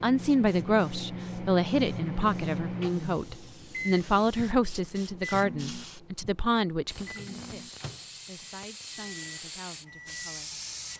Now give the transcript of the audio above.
unseen by the Groac'h, Bella hid it in a pocket of her green coat, and then followed her hostess into the garden, and to the pond which contained the fish, their sides shining with 1,000 different colours.